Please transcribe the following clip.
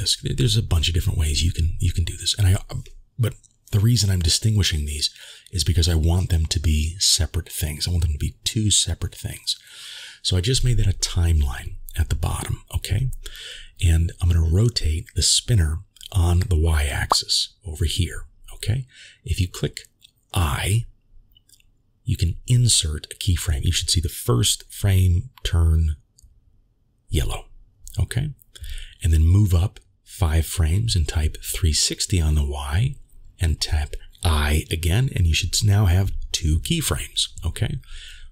this. There's a bunch of different ways you can do this. But the reason I'm distinguishing these is because I want them to be separate things. I want them to be two separate things. So I just made that a timeline at the bottom, okay? And I'm going to rotate the spinner on the y-axis over here, okay? If you click I, you can insert a keyframe. You should see the first frame turn yellow, okay? And then move up 5 frames and type 360 on the Y and tap I again, and you should now have 2 keyframes, okay?